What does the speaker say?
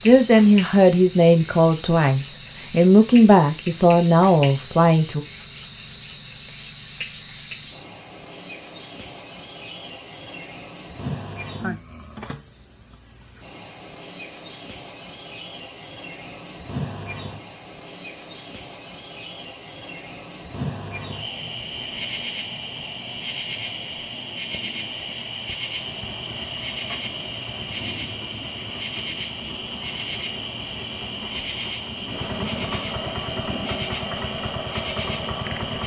Just then he heard his name called twice, and looking back he saw an owl flying to